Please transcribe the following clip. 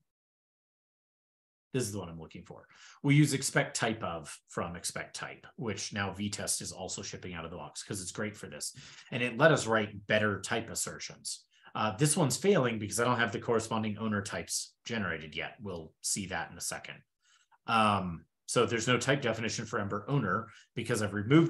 This is the one I'm looking for. We use expect type of from expect type, which now VTest is also shipping out of the box because it's great for this. And it let us write better type assertions. This one's failing because I don't have the corresponding owner types generated yet. We'll see that in a second. So there's no type definition for Ember owner because I've removed